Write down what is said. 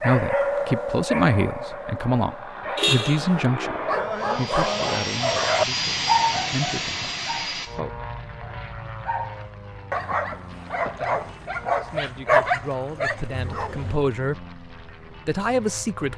Now then, keep close at my heels, and come along. With these injunctions, he pushed the ladder and entered the house. Smith, you can drawl with pedantic composure that I have a secret